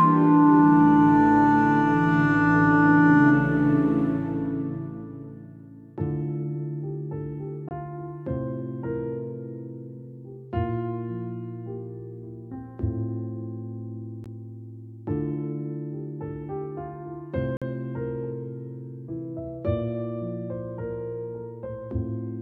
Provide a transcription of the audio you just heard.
(no speech)